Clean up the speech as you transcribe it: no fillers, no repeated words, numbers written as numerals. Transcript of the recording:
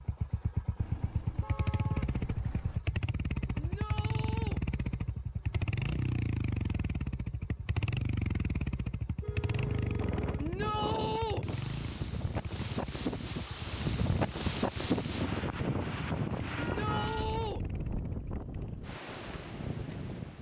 (no speech)